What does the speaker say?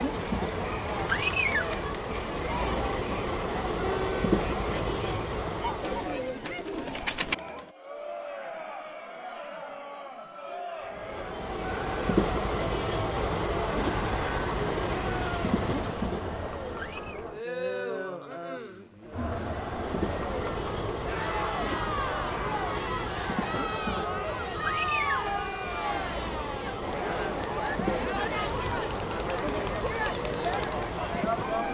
(no speech)